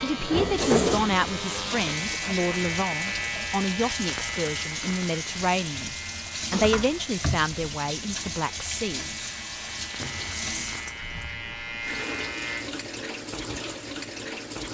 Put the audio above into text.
It appeared that he had gone out with his friend, Lord Levant, on a yachting excursion in the Mediterranean, and they eventually found their way into the Black Sea.